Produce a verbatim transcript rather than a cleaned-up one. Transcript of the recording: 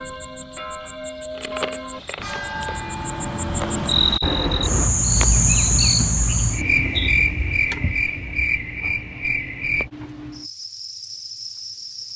(no speech)